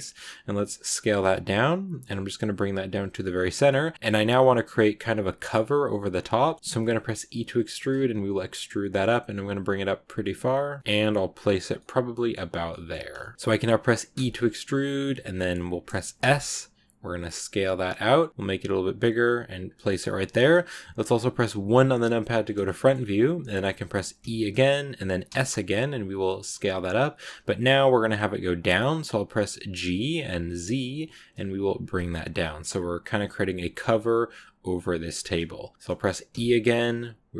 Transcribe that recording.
And let's scale that down, and I'm just going to bring that down to the very center. And I now want to create kind of a cover over the top. So I'm going to press E to extrude, and we will extrude that up, and I'm going to bring it up pretty far, and I'll place it probably about there. So I can now press E to extrude, and then we'll press S. We're going to scale that out. We'll make it a little bit bigger and place it right there. Let's also press 1 on the numpad to go to front view. And then I can press E again and then S again, and we will scale that up. But now we're going to have it go down. So I'll press G and Z, and we will bring that down. So we're kind of creating a cover over this table. So I'll press E again.